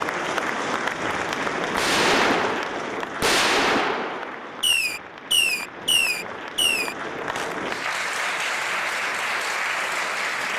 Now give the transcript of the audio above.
(no speech)